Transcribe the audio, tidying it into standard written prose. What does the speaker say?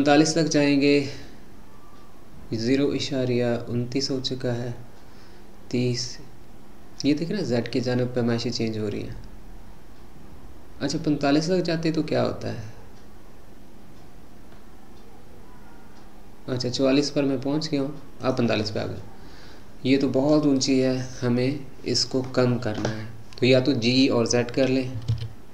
39 तक जाएंगे, 0.29 हो चुका है, 30। ये देखें ना z की जानब पैमाइशी चेंज हो रही है। अच्छा 45 तक जाते तो क्या होता है? अच्छा 44 पर मैं पहुंच गया हूँ, अब 45 पे आ गया। ये तो बहुत ऊंची है, हमें इसको कम करना है, तो या तो g और z कर लें